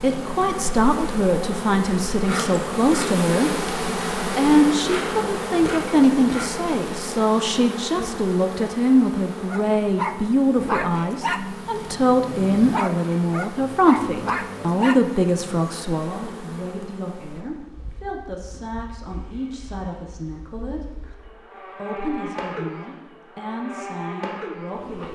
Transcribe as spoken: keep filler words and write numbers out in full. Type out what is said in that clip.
It quite startled her to find him sitting so close to her, and she couldn't think of anything to say, so she just looked at him with her grey, beautiful eyes and toed in a little more with her front feet. Now the biggest frog swallowed a great deal of air, filled the sacs on each side of his neck with it, opened his big mouth, and sang croakily.